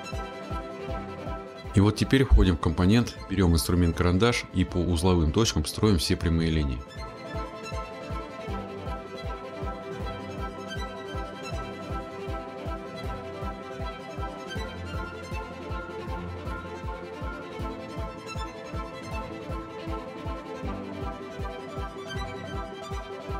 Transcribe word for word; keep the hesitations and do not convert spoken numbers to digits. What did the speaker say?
И вот теперь входим в компонент, берем инструмент карандаш и по узловым точкам строим все прямые линии.